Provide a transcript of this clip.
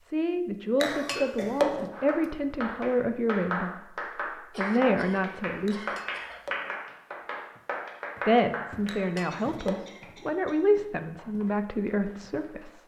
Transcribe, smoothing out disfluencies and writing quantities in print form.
See the jewels that stud the walls have every tint and color of your rainbow, and they are not so elusive. Then, since they are now helpless, why not release them and send them back to the Earth's surface?